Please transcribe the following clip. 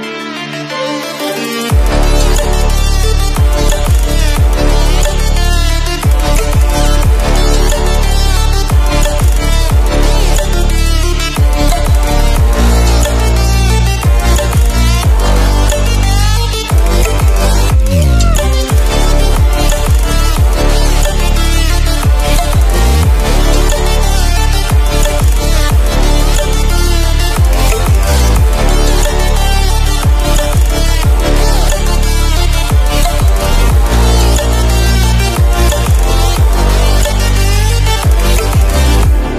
(no speech)